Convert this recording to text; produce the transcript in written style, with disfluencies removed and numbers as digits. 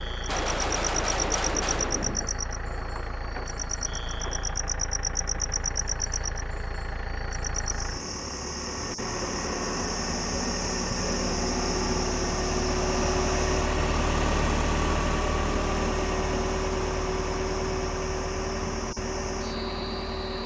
(no speech)